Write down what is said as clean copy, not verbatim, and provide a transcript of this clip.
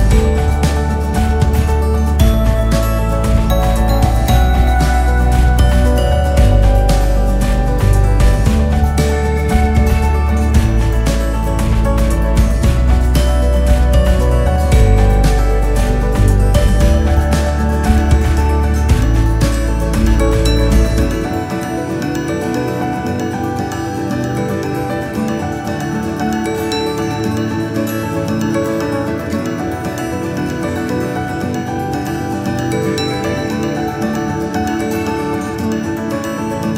(no speech)